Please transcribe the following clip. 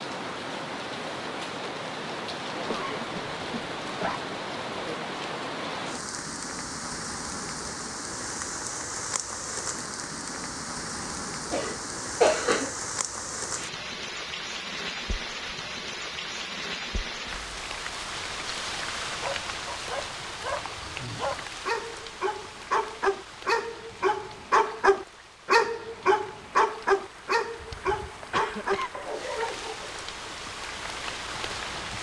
(no speech)